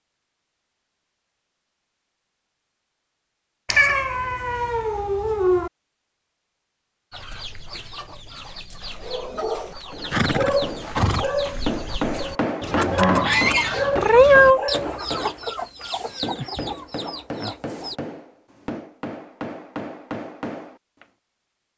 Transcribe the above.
(no speech)